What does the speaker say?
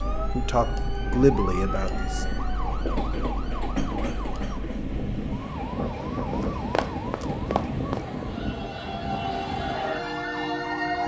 who talked glibly about